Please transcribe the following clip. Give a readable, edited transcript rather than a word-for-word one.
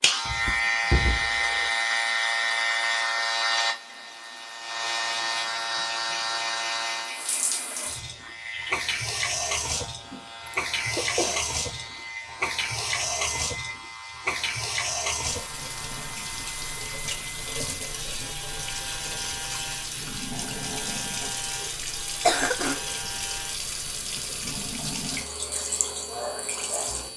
(no speech)